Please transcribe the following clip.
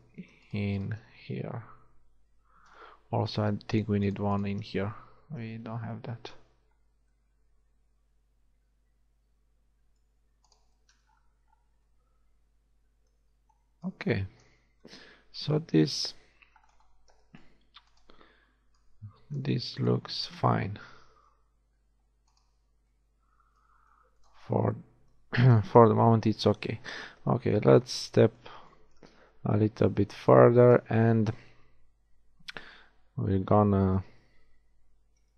in here. Also, I think we need one in here. We don't have that. Okay, so this looks fine for for the moment. It's okay. Okay, let's step a little bit further, and we're gonna